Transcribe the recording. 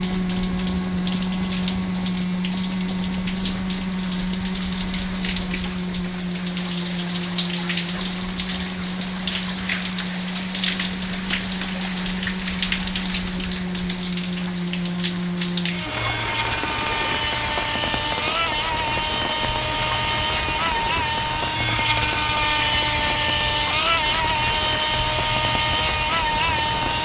(no speech)